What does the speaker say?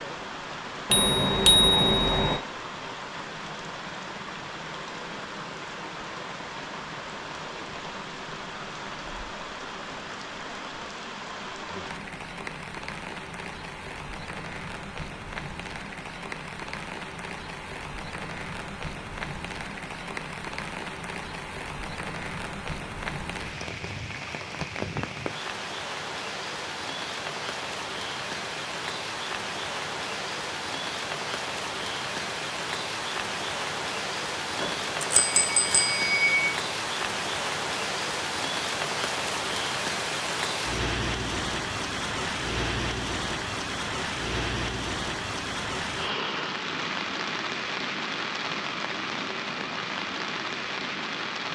(no speech)